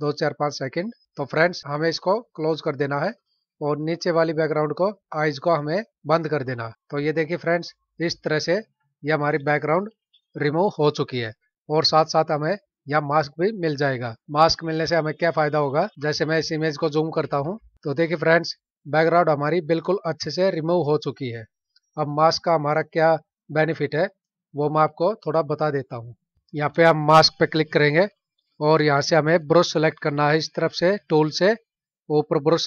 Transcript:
2-4-5 second. तो friends हमें इसको क्लोज कर देना है और नीचे वाली बैकग्राउंड को आइज को हमें बंद कर देना है। तो ये देखिए फ्रेंड्स इस तरह से ये हमारी बैकग्राउंड रिमूव हो चुकी है और साथ साथ हमें यहाँ मास्क भी मिल जाएगा। मास्क मिलने से हमें क्या फायदा होगा, जैसे मैं इस इमेज को जूम करता हूँ तो देखिए फ्रेंड्स बैकग्राउंड हमारी बिल्कुल अच्छे से रिमूव हो चुकी है। अब मास्क का हमारा क्या बेनिफिट है वो मैं आपको थोड़ा बता देता हूँ। यहाँ पे हम मास्क पे क्लिक करेंगे और यहाँ से हमें ब्रश सेलेक्ट करना है। इस तरफ से टूल से ऊपर ब्रश